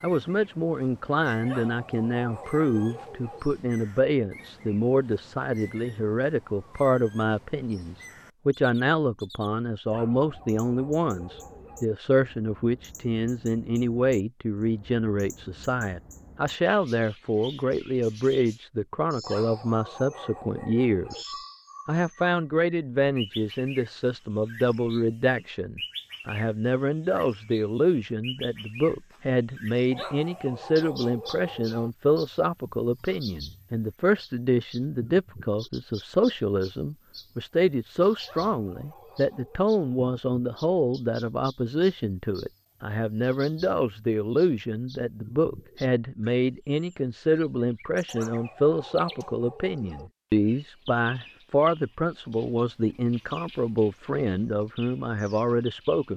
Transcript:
I was much more inclined than I can now prove to put in abeyance the more decidedly heretical part of my opinions, which I now look upon as almost the only ones, the assertion of which tends in any way to regenerate society. I shall therefore greatly abridge the chronicle of my subsequent years. I have found great advantages in this system of double redaction. I have never indulged the illusion that the book had made any considerable impression on philosophical opinion. In the first edition, the difficulties of socialism were stated so strongly that the tone was on the whole that of opposition to it. I have never indulged the illusion that the book had made any considerable impression on philosophical opinion. These, by far the principal, was the incomparable friend of whom I have already spoken.